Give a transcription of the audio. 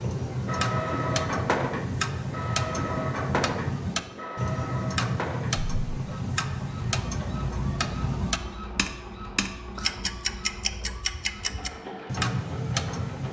(no speech)